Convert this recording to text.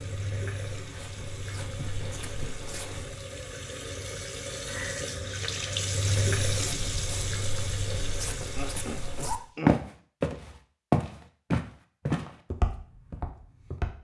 (no speech)